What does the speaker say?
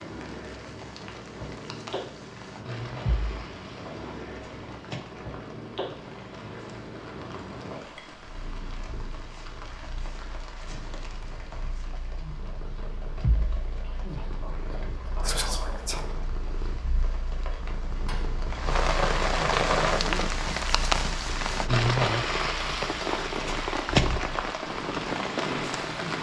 (no speech)